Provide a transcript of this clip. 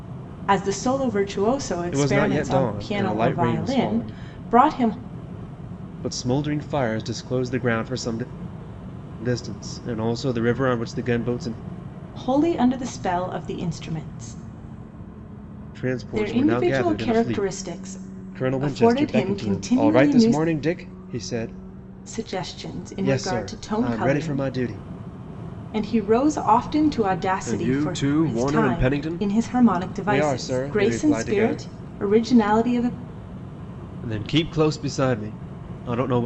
as the solo virtuoso experiments on piano or violin brought him. But smoldering fires disclosed the ground for some distance, and also the river on which the gunboats and wholly under the spell of the instruments. Transports were now gathered in a fleet. Their individual characteristics afforded him continually all right this morning, Dick, he said. Suggestions in regard to tone coloring. I'm ready for my duty. And he rose often to audacity for his Warner time and Pennington? In his harmonic devices. We are, sir. Grace and spirit, originality of the... And then keep close beside me. I don't know